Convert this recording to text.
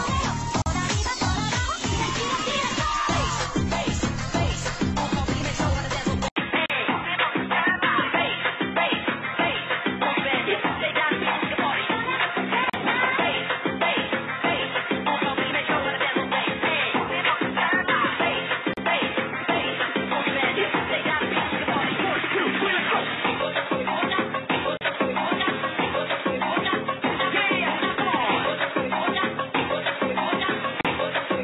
(no speech)